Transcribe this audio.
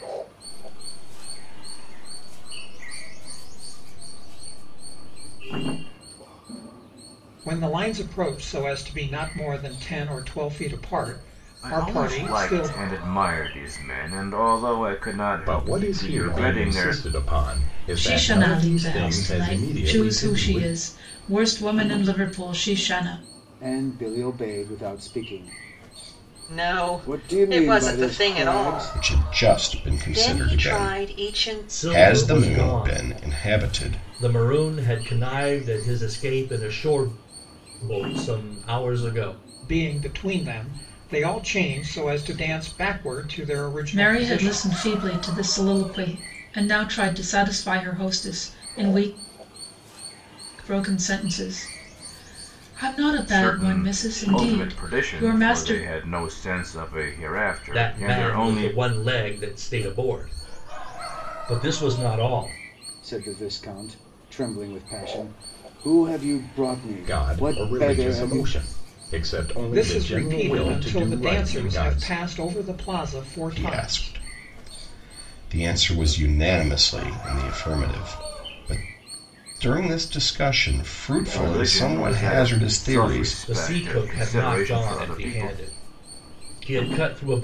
When the lines approach so as to be not more than 10 or 12 feet apart, our party still... I always liked and admired these men, and although I could not help what is here being insisted upon is she shall not leave the house tonight. Choose who she is. Worst woman in Liverpool, she shanna. And Billy obeyed without speaking. No, what do you mean it wasn't the thing at all. Which had just been considered again. Has the moon been inhabited? The Maroon had connived at his escape in a shore boat some hours ago. Being between them, they all changed so as to dance backward to their original Mary position. Had listened feebly to this soliloquy, and now tried to satisfy her hostess in weak, broken sentences. I'm not a bad one, Mrs. Indeed. Your master they had no sense of a hereafter. That man only the one leg that stayed aboard. But this was not all, said the Viscount, trembling with passion. Who have you brought me? God, what a religious emotion. Except only this the is repeated until the dancers have passed over the plaza 4 times. He asked. The answer was unanimously in the affirmative. But during this discussion, fruitful and somewhat hazardous theories, the sea cook had not gone empty-handed. He had cut through a